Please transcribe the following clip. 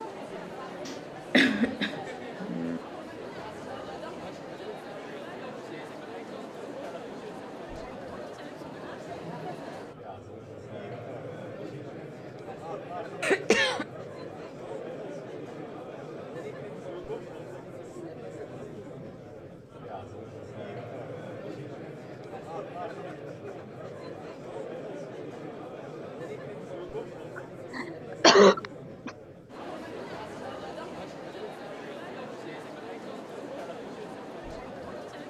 (no speech)